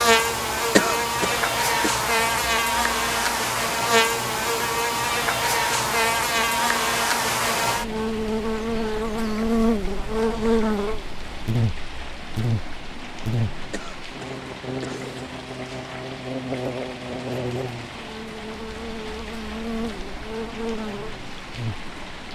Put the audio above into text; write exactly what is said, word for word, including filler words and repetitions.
(no speech)